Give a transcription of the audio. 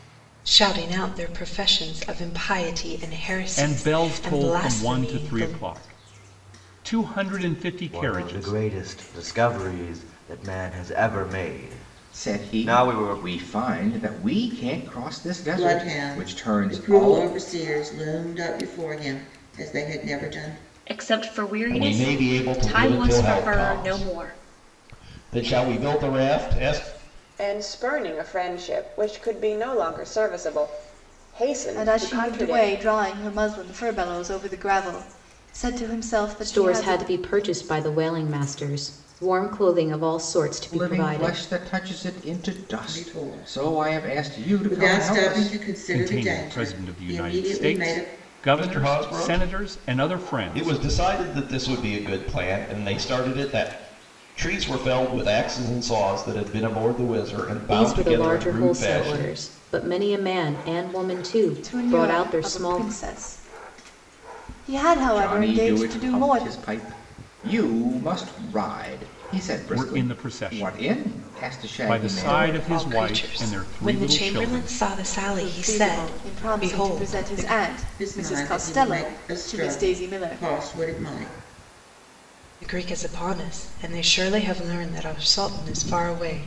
shouting out their professions of impiety and heresies, and bells tolled from 1 to 3 o'clock. 250 carriages. One of the greatest discoveries that man has ever made, said he. Now we find that we can't cross this desert, which turns the cruel overseers loomed up before him as they had never done. Except for weariness, we may be able to time was for her no more. Then shall we build the raft? Asked. And spurning a friendship which could be no longer serviceable, hastened and as she moved away, drawing her muslin furbelows over the gravel, said to himself that stores had to be purchased by the whaling masters, warm clothing of all sorts to be provided. Flesh that touches it into dust. So I have asked you to come and help us. Containing the President of the United States, governors, senators, and other friends. It was decided that this would be a good plan, and they started it that trees were felled with axes and saws that had been aboard the Whizzer and bound together in rude fashion. These were the larger wholesale orders, but many a man, and woman too, brought out their small princess. He had, however, engaged to do more. His pipe. You must ride, he said briskly. We're in the procession. What in? Asked the shaggy man. By the side of his wife and their 3 little children. When the chamberlain saw the sally, he said, "Behold, to present his aunt, Mrs. Costello, to Miss Daisy Miller. Cost what it might. The Greek is upon us, and they surely have learned that our Sultan is far away.